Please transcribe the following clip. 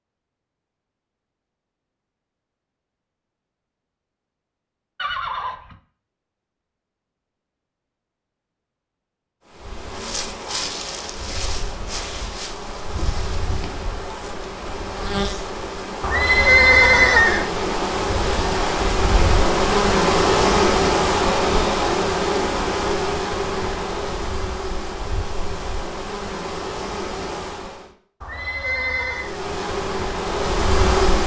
(no speech)